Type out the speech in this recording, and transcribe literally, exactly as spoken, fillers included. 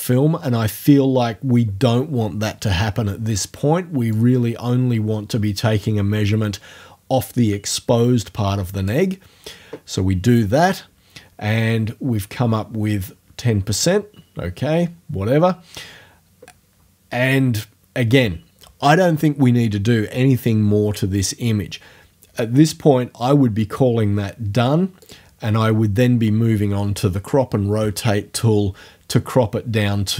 film, and I feel like we don't want that to happen at this point. We really only want to be taking a measurement off the exposed part of the neg. So we do that, and we've come up with ten percent, okay, whatever. And again, I don't think we need to do anything more to this image. At this point, I would be calling that done, and I would then be moving on to the crop and rotate tool to crop it down